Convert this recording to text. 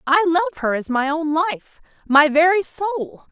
I love her as my own life, my very soul.